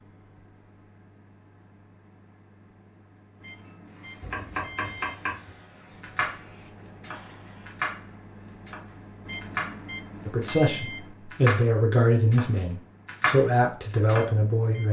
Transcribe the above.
The procession, as they are regarded in this manner, so apt to develop in a boy who